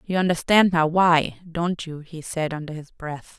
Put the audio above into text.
You understand now why, don't you? He said under his breath.